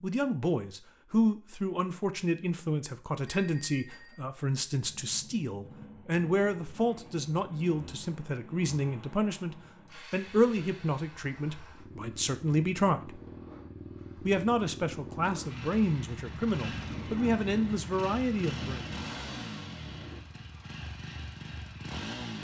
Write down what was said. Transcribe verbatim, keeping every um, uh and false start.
With young boys, who through unfortunate influence have caught a tendency, uh, for instance, to steal, and where the fault does not yield to sympathetic reasoning and to punishment, an early hypnotic treatment might certainly be tried. We have not a special class of brains which are criminal, but we have an endless variety of brains.